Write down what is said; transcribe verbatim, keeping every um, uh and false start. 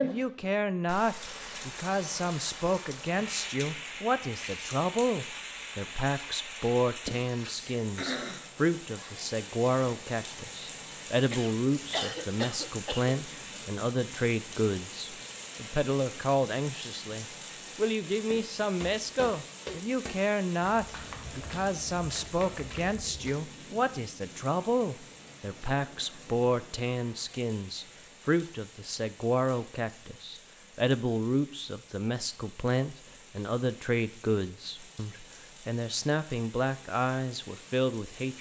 If you care not, because some spoke against you, what is the trouble? Their packs bore tanned skins, fruit of the saguaro cactus, edible roots of the mescal plant, and other trade goods. The peddler called anxiously, "Will you give me some mescal?" If you care not, because some spoke against you, what is the trouble? Their packs bore tanned skins, fruit of the saguaro cactus, edible roots of the mescal plant, and other trade goods. And their snapping black eyes were filled with hatred.